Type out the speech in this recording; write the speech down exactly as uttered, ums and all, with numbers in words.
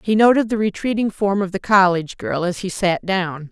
He noted the retreating form of the college girl as he sat down.